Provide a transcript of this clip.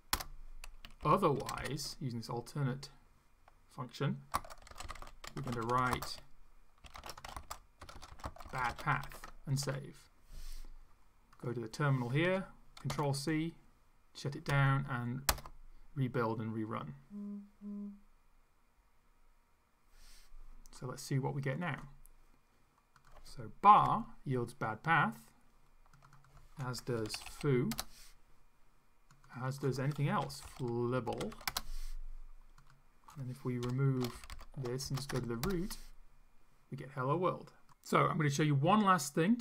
Otherwise, using this alternate function, we're going to write bad path and save. Go to the terminal here, Control C, shut it down and rebuild and rerun. So let's see what we get now. So bar yields bad path, as does foo, as does anything else, flibble. And if we remove this and just go to the root, we get hello world. So I'm going to show you one last thing